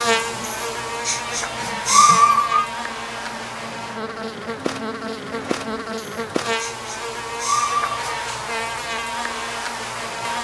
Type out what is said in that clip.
(no speech)